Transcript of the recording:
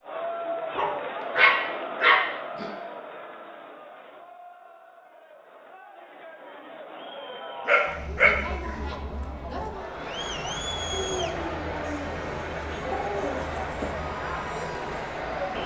(no speech)